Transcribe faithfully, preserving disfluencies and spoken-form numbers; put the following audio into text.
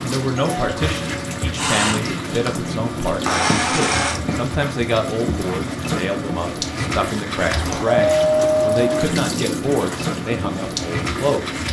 There were no partitions. Each family could fit up its own parts. Sometimes they got old boards, nailed them up, stuffing the cracks with rags. When they could not get boards, they hung up old clothes.